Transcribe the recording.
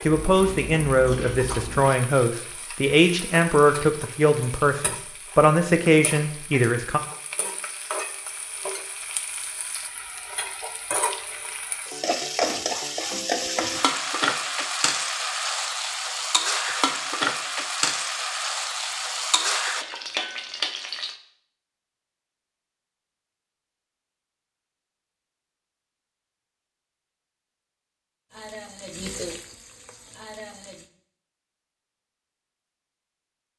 To oppose the inroad of this destroying host, the aged emperor took the field in person, but on this occasion, either his Arahadito.